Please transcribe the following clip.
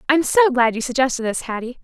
I'm so glad you suggested this, Hattie.